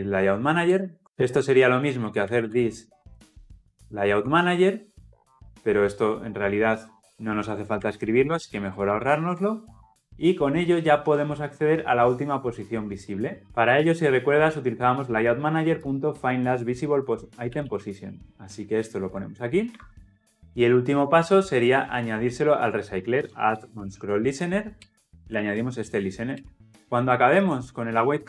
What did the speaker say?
Layout Manager. Esto sería lo mismo que hacer this Layout Manager, pero esto en realidad no nos hace falta escribirlo, así que mejor ahorrárnoslo. Y con ello ya podemos acceder a la última posición visible. Para ello, si recuerdas, utilizábamos layoutmanager.findLastVisibleItemPosition. Así que esto lo ponemos aquí. Y el último paso sería añadírselo al recycler, add onScrollListener. Le añadimos este listener. Cuando acabemos con el await